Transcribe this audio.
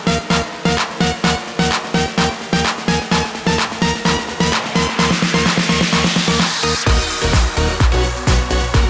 (no speech)